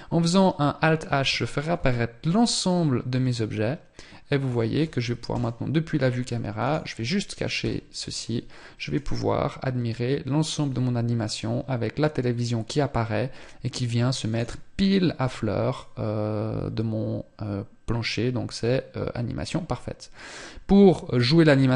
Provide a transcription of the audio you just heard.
En faisant un Alt-H, je ferai apparaître l'ensemble de mes objets. Et vous voyez que je vais pouvoir maintenant, depuis la vue caméra, je vais juste cacher ceci. Je vais pouvoir admirer l'ensemble de mon animation avec la télévision qui apparaît et qui vient se mettre pile à fleur de mon plancher. Donc c'est animation parfaite. Pour jouer l'animation,